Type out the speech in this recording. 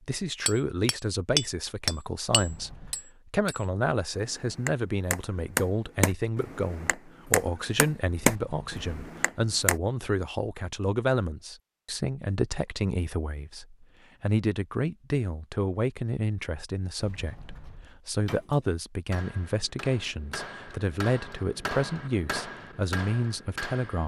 This is true at least as a basis for chemical science. Chemical analysis has never been able to make gold anything but gold, or oxygen anything but oxygen, and so on through the whole catalogue of elements, and detecting ether waves. And he did a great deal to awaken an interest in the subject, so that others began investigations that have led to its present use as a means of telegraph.